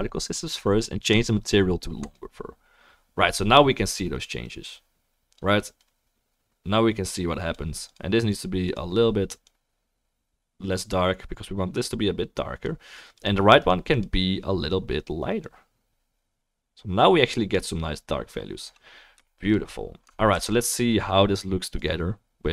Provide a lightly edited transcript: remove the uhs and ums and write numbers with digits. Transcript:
particle systems first and change the material to longer fur. Right, so now we can see those changes. Right, now we can see what happens. And this needs to be a little bit less dark because we want this to be a bit darker. And the right one can be a little bit lighter. So now we actually get some nice dark values. Beautiful. All right, so let's see how this looks together